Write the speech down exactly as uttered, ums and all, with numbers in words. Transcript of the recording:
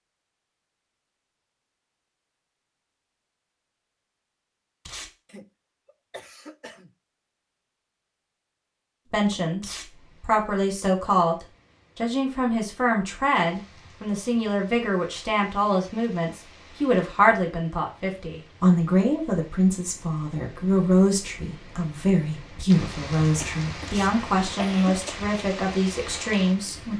Suspensions, properly so called. Judging from his firm tread, from the singular vigor which stamped all his movements, he would have hardly been thought fifty. On the grave of the prince's father grew a rose tree, a very beautiful rose tree. Beyond question, the most terrific of these extremes, with